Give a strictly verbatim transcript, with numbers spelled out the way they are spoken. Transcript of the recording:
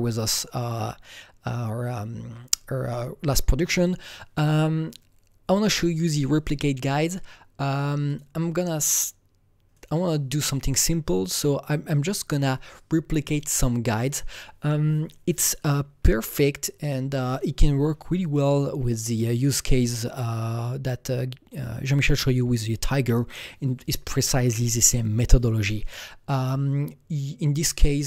with us uh, our, um, our uh, last production. Um, I want to show you the replicate guide. Um, I'm gonna I want to do something simple, so I'm, I'm just gonna replicate some guides. Um, it's uh, perfect, and uh, it can work really well with the uh, use case uh, that uh, uh, Jean-Michel showed you with the tiger. It's precisely the same methodology. Um, in this case,